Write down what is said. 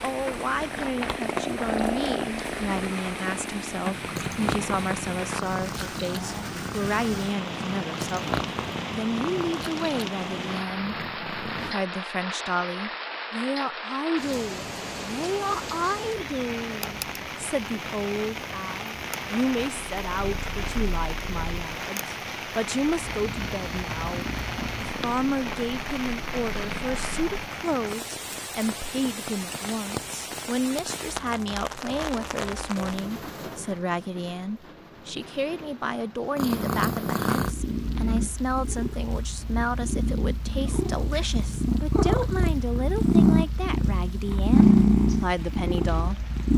Oh, why couldn't it have cheated on me? Raggedy Ann asked herself when she saw Marcella's sorrowful face, for Raggedy Ann was never sulky. Then you lead the way, Raggedy Ann, cried the French dolly. They are idle, said the old hag. You may set out what you like, my lads, but you must go to bed now. The farmer gave him an order for a suit of clothes and paid him at once. When Mistress had me out playing with her this morning, said Raggedy Ann, she carried me by a door near the back of the house, and I smelled something which smelled as if it would taste delicious. But don't mind a little thing like that, Raggedy Ann, replied the penny doll.